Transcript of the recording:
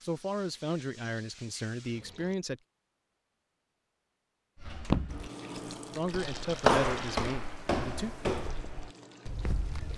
So far as foundry iron is concerned, the experience at stronger and tougher metal is made.